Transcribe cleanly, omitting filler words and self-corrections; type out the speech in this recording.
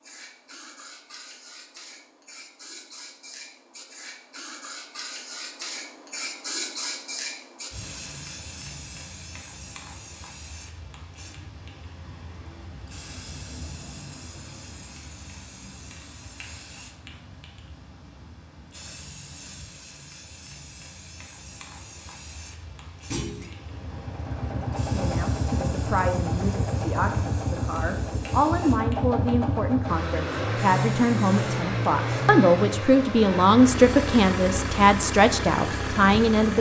Passing now to the surprising movement of the occupants of the car, all unmindful of the important conference, Tad returned home at 10 o'clock. The bundle, which proved to be a long strip of canvas, Tad stretched out, tying an end of the